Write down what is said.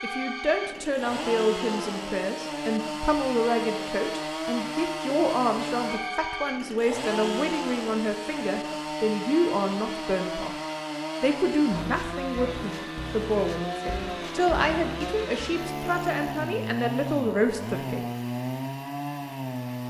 If you don't turn out the old hymns and prayers, and pummel the ragged coat, and get your arms round the fat one's waist and a wedding ring on her finger, then you are not Bonaparte. They could do nothing with me, the poor woman said, till I had eaten a sheep's platter and honey and a little roast turkey.